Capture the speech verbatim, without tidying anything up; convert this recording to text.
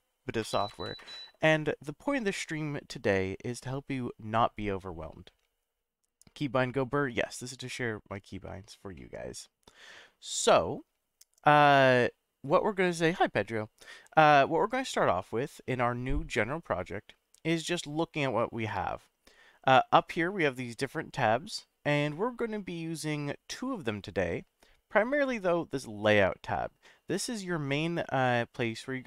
bit of software. And the point of the stream today is to help you not be overwhelmed. Keybind Go Burr, yes, this is to share my keybinds for you guys. So, uh, what we're going to say, hi Pedro, uh, what we're going to start off with in our new general project is just looking at what we have. Uh, up here we have these different tabs, and we're going to be using two of them today. Primarily though, this layout tab. This is your main uh, place where you